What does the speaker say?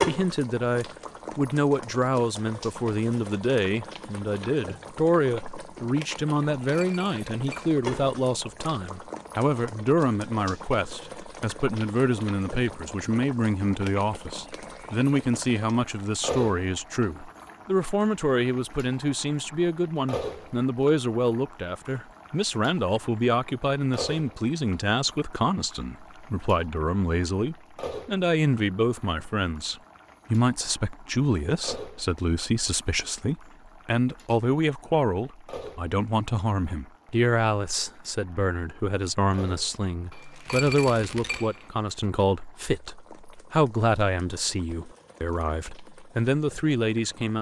He hinted that I would know what drowse meant before the end of the day, and I did. Doria reached him on that very night, and he cleared without loss of time. However, Durham, at my request, has put an advertisement in the papers which may bring him to the office. Then we can see how much of this story is true. The reformatory he was put into seems to be a good one, and the boys are well looked after. Miss Randolph will be occupied in the same pleasing task with Coniston, replied Durham lazily, and I envy both my friends. You might suspect Julius, said Lucy suspiciously, and although we have quarreled, I don't want to harm him. Dear Alice, said Bernard, who had his arm in a sling, but otherwise looked what Coniston called fit. How glad I am to see you. They arrived, and then the three ladies came out.